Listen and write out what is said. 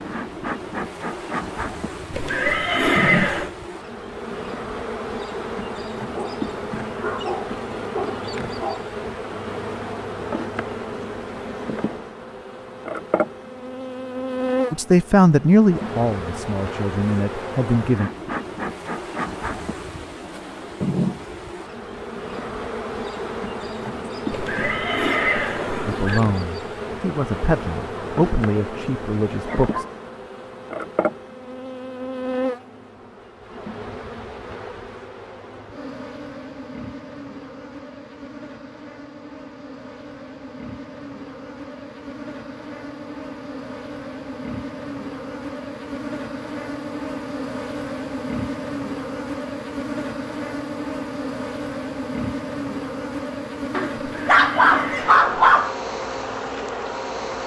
They found that nearly all of the small children in it had been given. Alone. He was a peddler, openly of cheap religious books.